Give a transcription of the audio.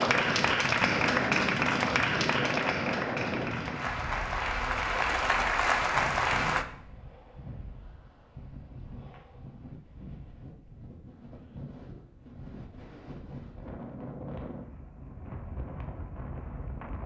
(no speech)